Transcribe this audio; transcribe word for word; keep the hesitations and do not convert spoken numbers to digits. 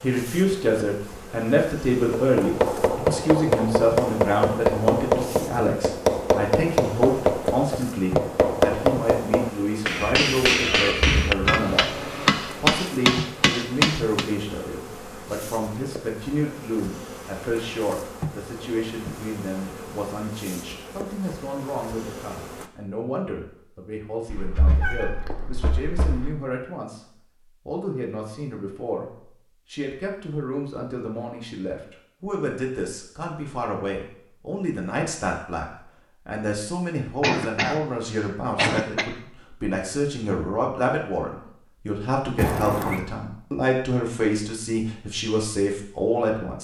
He refused dessert and left the table early, excusing himself on the ground that he wanted to see Alex. I think he hoped constantly that he might meet Louise riding over to her in her runabout. Possibly he would meet her occasionally, but from his continued gloom, I felt sure the situation between them was unchanged. Something has gone wrong with the car, and no wonder the way Halsey went down the hill. Mister Jamieson knew her at once. Although he had not seen her before, she had kept to her rooms until the morning she left. Whoever did this can't be far away. Only the nightstand black, and there's so many holes and corners hereabouts that it would be like searching a rabbit warren. You'll have to get help from the town. Lied to her face to see if she was safe all at once.